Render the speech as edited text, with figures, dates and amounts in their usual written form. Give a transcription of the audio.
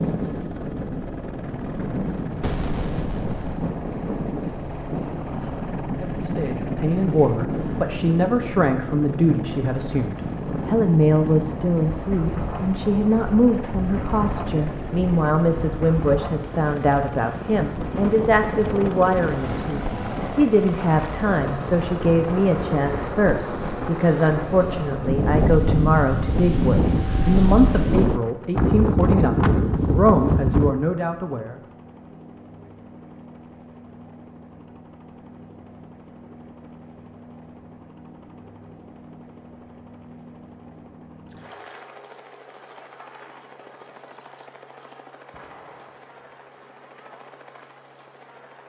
Every stage of pain and horror, but she never shrank from the duty she had assumed. Helen Mayle was still asleep, and she had not moved from her posture. Meanwhile, Mrs. Wimbush has found out about him, and is actively wiring it to him. He didn't have time, so she gave me a chance first, because unfortunately I go tomorrow to Bigwood. In the month of April, 1849, Rome, as you are no doubt aware,